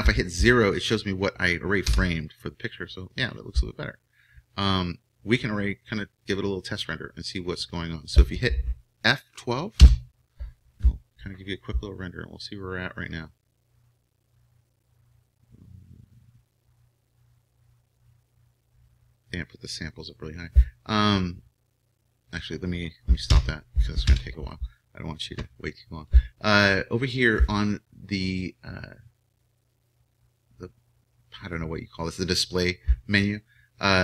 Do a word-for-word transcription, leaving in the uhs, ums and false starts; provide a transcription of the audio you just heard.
if I hit zero, it shows me what I already framed for the picture. So yeah, that looks a little better. Um, we can already kind of give it a little test render and see what's going on. So if you hit F twelve, I'll kind of give you a quick little render, and we'll see where we're at right now. Damn, put the samples up really high. Um, actually, let me let me stop that because it's going to take a while. I don't want you to wait too long. Uh, over here on the uh, the I don't know what you call this, the display menu. Uh,